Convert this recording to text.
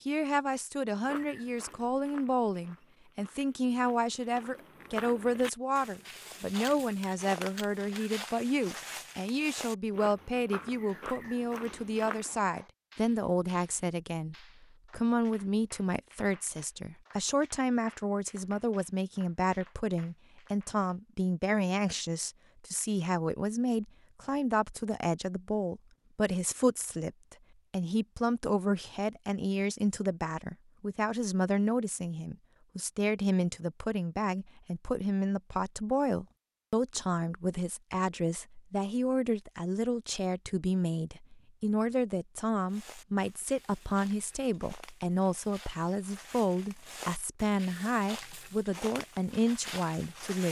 Here have I stood 100 years calling and bawling, and thinking how I should ever get over this water, but no one has ever heard or heeded but you, and you shall be well paid if you will put me over to the other side." Then the old hag said again, "Come on with me to my third sister." A short time afterwards his mother was making a battered pudding, and Tom, being very anxious to see how it was made, climbed up to the edge of the bowl. But his foot slipped, and he plumped over head and ears into the batter, without his mother noticing him, who stared him into the pudding bag and put him in the pot to boil. So charmed with his address that he ordered a little chair to be made, in order that Tom might sit upon his table, and also a palace of gold, a span high, with a door an inch wide, to live